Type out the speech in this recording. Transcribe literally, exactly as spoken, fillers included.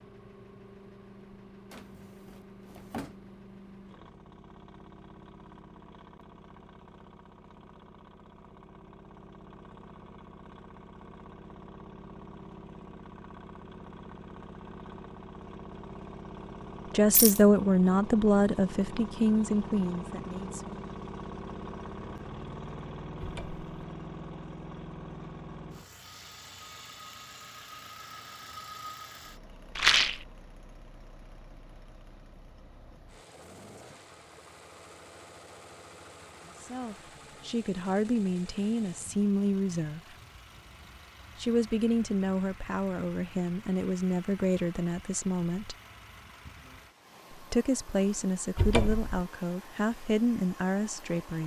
Just as though it were not the blood of fifty kings and queens that made so. She could hardly maintain a seemly reserve. She was beginning to know her power over him, and it was never greater than at this moment. Took his place in a secluded little alcove, half hidden in arras drapery.